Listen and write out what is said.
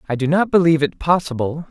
I do not believe it possible